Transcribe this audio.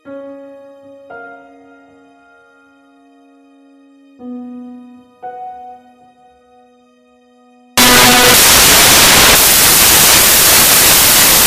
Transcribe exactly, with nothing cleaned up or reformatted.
(no speech)